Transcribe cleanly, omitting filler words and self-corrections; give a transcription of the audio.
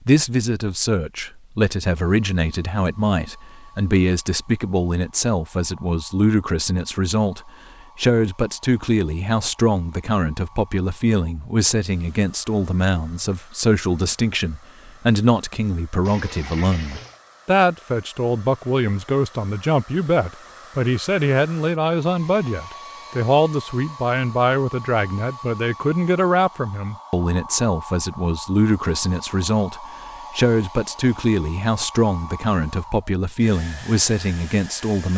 This visit of search, let it have originated how it might, and be as despicable in itself as it was ludicrous in its result, showed but too clearly how strong the current of popular feeling was setting against all the mounds of social distinction, and not kingly prerogative alone. Dad fetched old Buck Williams' ghost on the jump, you bet, but he said he hadn't laid eyes on Bud yet. They hauled the sweet by and by with a dragnet, but they couldn't get a rap from him. All in itself, as it was ludicrous in its result, showed but too clearly how strong the current of popular feeling was setting against all the